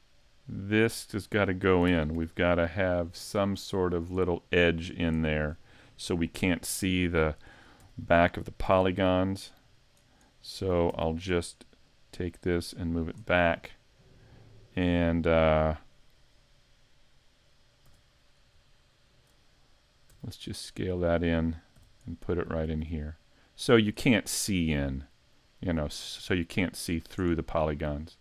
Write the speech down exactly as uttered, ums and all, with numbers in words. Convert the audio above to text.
this has got to go in. We've got to have some sort of little edge in there so we can't see the back of the polygons. So I'll just take this and move it back, and uh, let's just scale that in and put it right in here. So you can't see in, you know, so you can't see through the polygons.